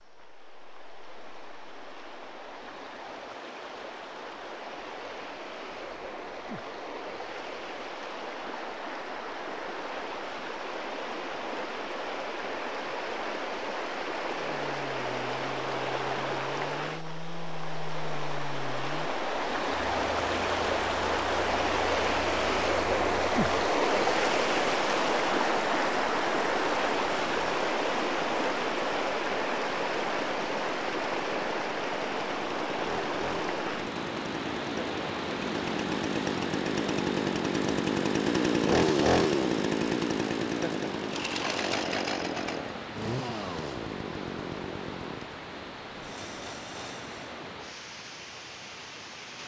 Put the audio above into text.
(no speech)